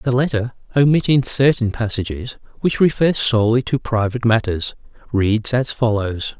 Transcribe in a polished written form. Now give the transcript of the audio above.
The letter, omitting certain passages, which refer solely to private matters, reads as follows.